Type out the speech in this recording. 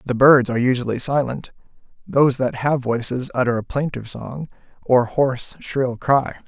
The birds are usually silent. Those that have voices utter a plaintive song or hoarse, shrill cry.